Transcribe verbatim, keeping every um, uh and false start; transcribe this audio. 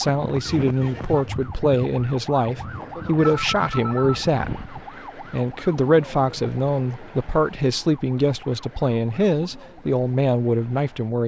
silently seated in the porch would play in his life, he would have shot him where he sat. And could the Red Fox have known the part his sleeping guest was to play in his, the old man would have knifed him where he